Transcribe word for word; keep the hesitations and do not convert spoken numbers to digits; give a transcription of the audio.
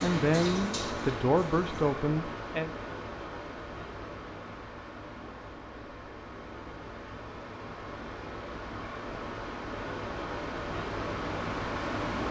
And then the door burst open and